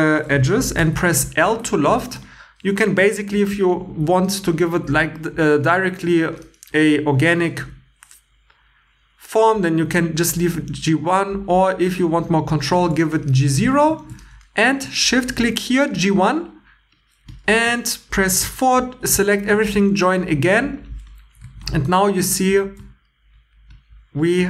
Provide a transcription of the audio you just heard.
edges and press L to loft, you can basically, if you want to give it like directly a organic form, then you can just leave it G1, or if you want more control, give it G0 and shift click here, G1, and press 4, select everything, join again. And now you see we